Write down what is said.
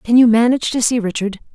Can you manage to see Richard?